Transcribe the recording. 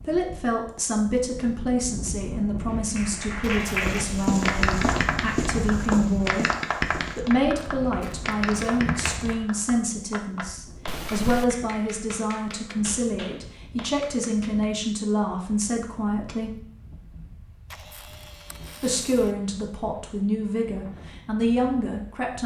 Philip felt some bitter complacency in the promising stupidity of this well-known, active-looking boy, but made polite by his own extreme sensitiveness, as well as by his desire to conciliate, he checked his inclination to laugh and said quietly, "A skewer into the pot with new vigour," and the younger crept